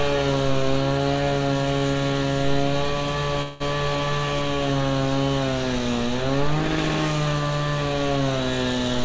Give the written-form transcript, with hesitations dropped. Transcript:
(no speech)